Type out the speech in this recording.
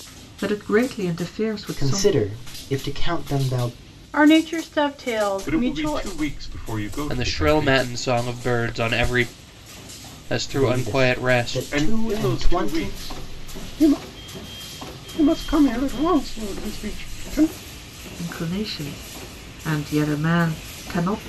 But it greatly interferes with Consider if to count them thou... Our nature's dovetailed. But it will be 2 weeks before you go. And the shrill matin song of birds on every... as through unquiet rest. And 2 and 20... You must come here at once, Lord and speech. Inclinations, and yet a man cannot